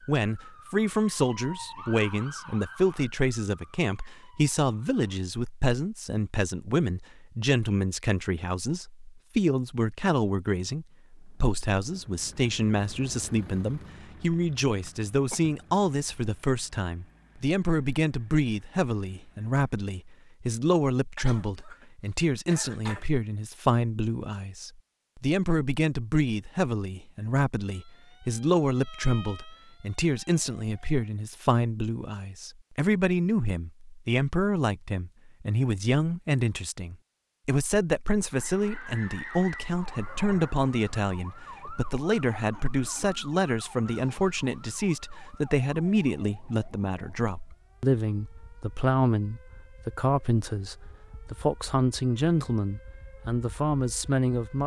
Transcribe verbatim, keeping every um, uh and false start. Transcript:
when, free from soldiers, wagons, and the filthy traces of a camp, he saw villages with peasants and peasant women, gentlemen's country houses, fields where cattle were grazing, post houses with station masters asleep in them, he rejoiced as though seeing all this for the first time. The emperor began to breathe heavily and rapidly. His lower lip trembled, and tears instantly appeared in his fine blue eyes. The emperor began to breathe heavily and rapidly. His lower lip trembled, and tears instantly appeared in his fine blue eyes. Everybody knew him. The emperor liked him, and he was young and interesting. It was said that Prince Vasily and the old count had turned upon the Italian, but the later had produced such letters from the unfortunate deceased that they had immediately let the matter drop. Living, the ploughmen, the carpenters, the fox-hunting gentlemen, and the farmers smelling of mud